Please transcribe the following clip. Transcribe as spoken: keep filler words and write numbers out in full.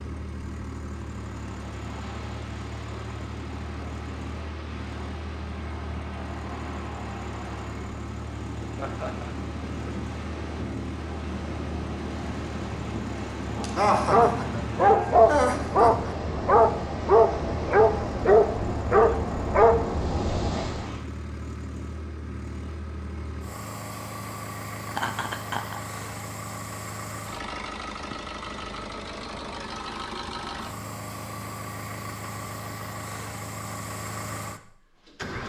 (no speech)